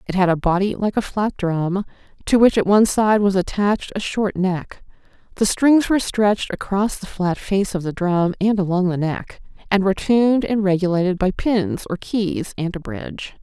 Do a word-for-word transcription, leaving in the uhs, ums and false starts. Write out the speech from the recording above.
It had a body like a flat drum, to which at one side was attached a short neck. The strings were stretched across the flat face of the drum and along the neck, and were tuned and regulated by pins or keys and a bridge.